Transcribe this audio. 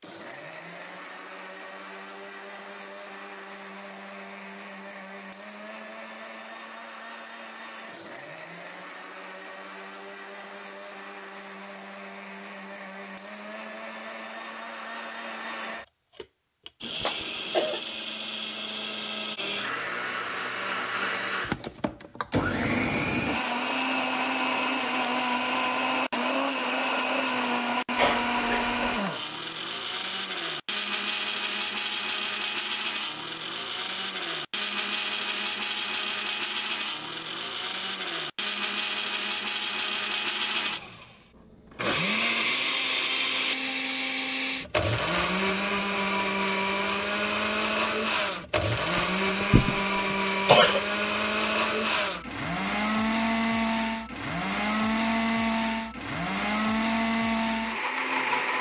(no speech)